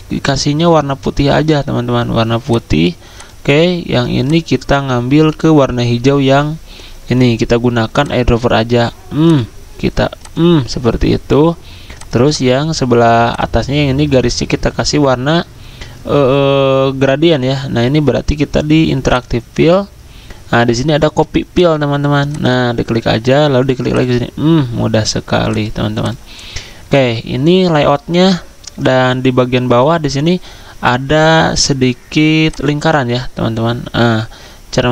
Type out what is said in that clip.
dikasihnya warna putih aja teman-teman, warna putih. Oke, yang ini kita ngambil ke warna hijau, yang ini kita gunakan eyedropper aja. Seperti itu. Terus yang sebelah atasnya yang ini garisnya kita kasih warna gradient ya. Nah, ini berarti kita di interactive fill. Nah, di sini ada copy fill teman-teman. Nah, diklik aja, lalu diklik lagi sini. Mudah sekali teman-teman. Oke, ini layoutnya, dan di bagian bawah di sini ada sedikit lingkaran ya teman-teman.